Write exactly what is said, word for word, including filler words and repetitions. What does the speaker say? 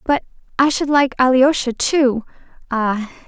But I should like Alyosha too. Uh,